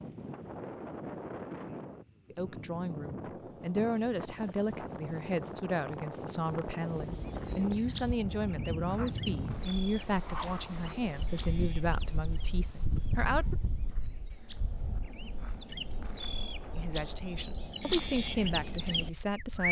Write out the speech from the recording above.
The oak drawing-room, and Darrow noticed how delicately her head stood out against the sombre panelling, and mused on the enjoyment there would always be in the mere fact of watching her hands as they moved about among the tea things. Her outburst in his agitations. All these things came back to him as he sat beside